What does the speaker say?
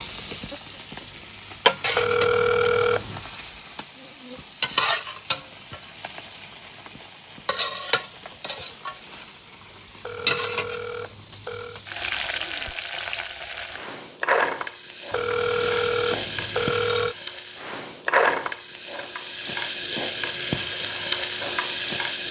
(no speech)